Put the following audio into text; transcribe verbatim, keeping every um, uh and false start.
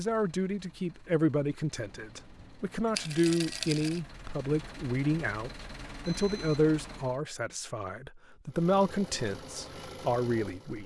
It is our duty to keep everybody contented. We cannot do any public weeding out until the others are satisfied that the malcontents are really weak.